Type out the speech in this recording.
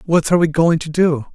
What are we going to do?